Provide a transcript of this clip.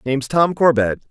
Name's Tom Corbett.